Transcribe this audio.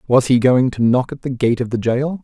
Was he going to knock at the gate of the jail?